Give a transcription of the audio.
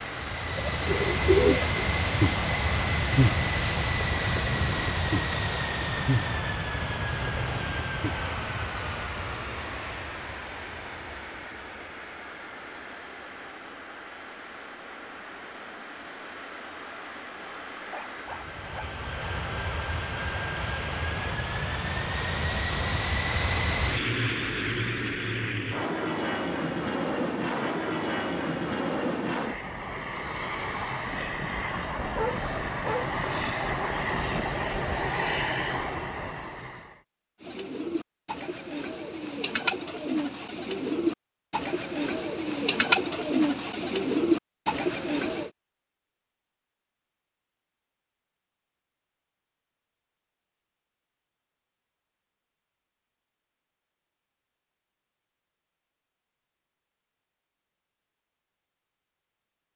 (no speech)